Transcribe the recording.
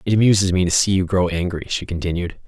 It amuses me to see you grow angry, she continued.